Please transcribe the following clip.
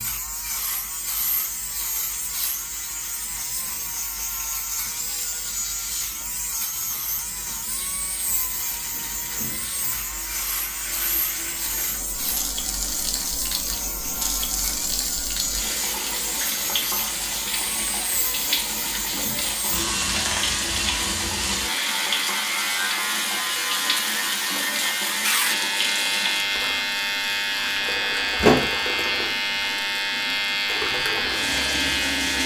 (no speech)